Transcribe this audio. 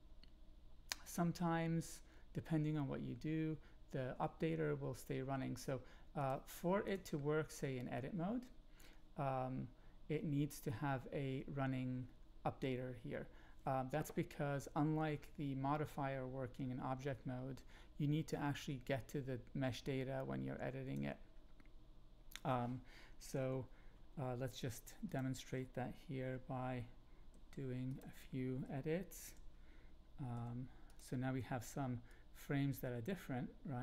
Sometimes, depending on what you do, the updater will stay running. So for it to work, say in edit mode, it needs to have a running updater here. That's because unlike the modifier working in object mode, you need to actually get to the mesh data when you're editing it. Let's just demonstrate that here by doing a few edits. So now we have some frames that are different, right?